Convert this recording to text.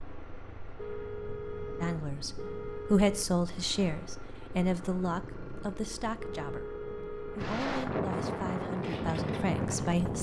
Anglers who had sold his shares, and of the luck of the stock jobber, who only lost 500,000 francs by